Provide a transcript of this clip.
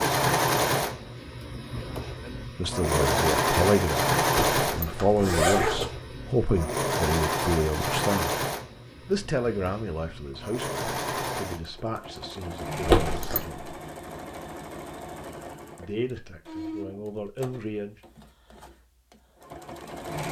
Just as I was telling him and following the voice, hoping that he would fully understand. This telegram he left with his housekeeper to be dispatched as soon as he came into the city. Day detective going over in range